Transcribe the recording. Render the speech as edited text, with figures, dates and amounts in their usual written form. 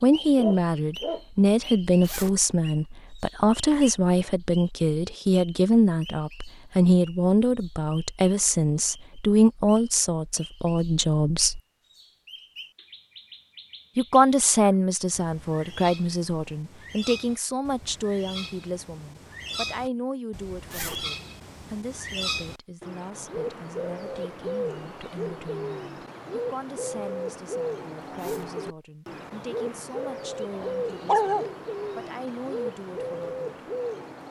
When he had married, Ned had been a postman, but after his wife had been killed, he had given that up, and he had wandered about ever since, doing all sorts of odd jobs. "You condescend, Mr. Sanford," cried Mrs. Horton, "in taking so much to a young heedless woman. But I know you do it for her good. And this here bit is the last bit, as I'll never take any more to in-between land. You condescend, Mr. Sanford," cried Mrs. Horton, "in taking so much to a young heedless woman. But I know you do it for her good.